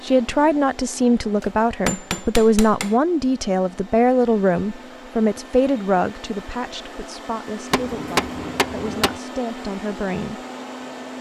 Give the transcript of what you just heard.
She had tried not to seem to look about her, but there was not one detail of the bare little room, from its faded rug to the patched but spotless tablecloth, that was not stamped on her brain.